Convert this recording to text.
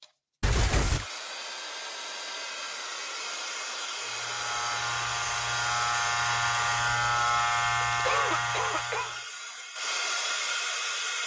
(no speech)